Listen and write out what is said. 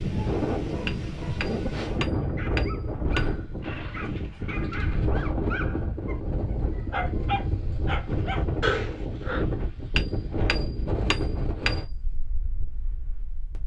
(no speech)